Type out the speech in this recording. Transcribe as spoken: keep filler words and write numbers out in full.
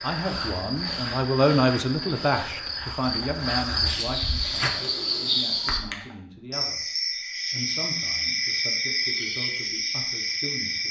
I had one, and I will own I was a little abashed to find a young man and his wife and child in the act of mounting into the other, and sometimes the subject would result of the utter stillness of